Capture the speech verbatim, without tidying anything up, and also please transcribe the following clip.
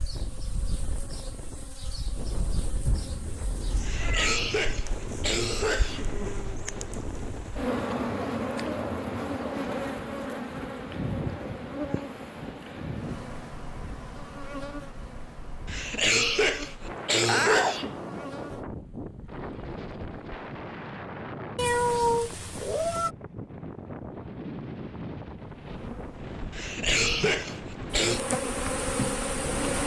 (no speech)